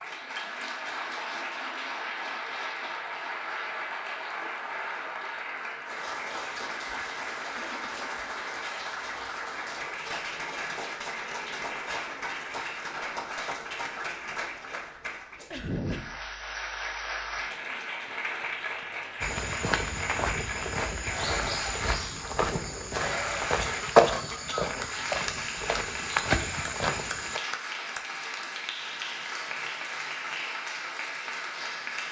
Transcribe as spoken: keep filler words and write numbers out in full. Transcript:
(no speech)